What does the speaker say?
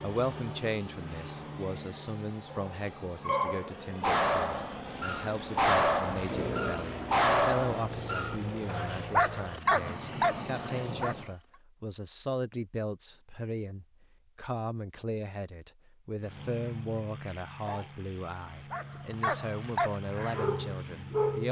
A welcome change from this was a summons from headquarters to go to Timbuktu and help suppress the native rebellion. A fellow officer who knew him at this time says, Captain Joffre was a solidly built Parian, calm and clear-headed, with a firm walk and a hard blue eye. In this home were born 11 children.